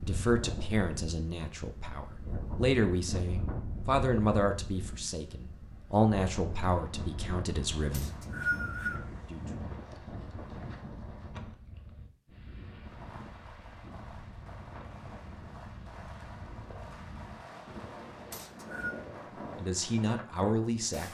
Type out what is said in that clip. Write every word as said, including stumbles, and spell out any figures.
defer to parents as a natural power. Later we say, father and mother are to be forsaken, all natural power to be counted as riven. Does he not hourly sacrifice